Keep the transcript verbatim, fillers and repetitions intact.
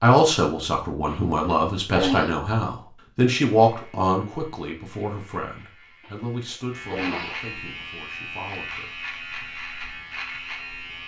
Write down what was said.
I also will succor one whom I love as best I know how." Then she walked on quickly before her friend, and Lily stood for a moment thinking before she followed her.